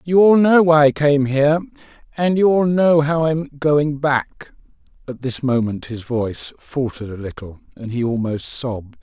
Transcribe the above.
You all know why I came here, and you all know how I'm going back." At this moment his voice faltered a little, and he almost sobbed.